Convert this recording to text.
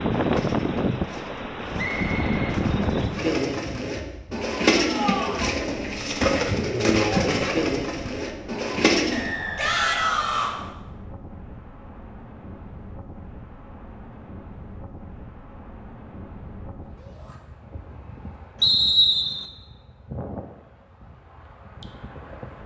(no speech)